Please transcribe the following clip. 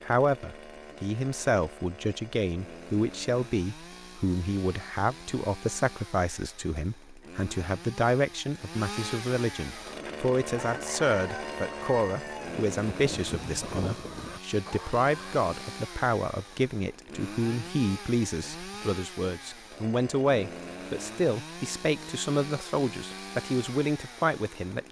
However, he himself will judge again who it shall be whom he would have to offer sacrifices to him, and to have the direction of matters of religion. For it is absurd that Korah, who is ambitious of this honour, should deprive God of the power of giving it to whom he pleases. Brother's words, and went away. But still he spake to some of the soldiers, that he was willing to fight with him that